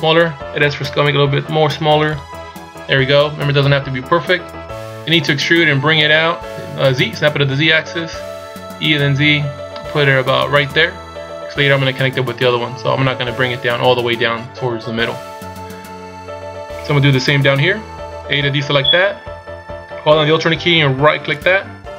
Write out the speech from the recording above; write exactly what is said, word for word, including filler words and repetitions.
smaller. It is for sculpting a little bit more smaller. There we go. Remember, it doesn't have to be perfect. You need to extrude and bring it out. Uh, Z, snap it at the Z axis. E and then Z, put it about right there. So later I'm going to connect it with the other one. So I'm not going to bring it down all the way down towards the middle. So I'm going to do the same down here. A to deselect that. Hold on the alternate key and right click that.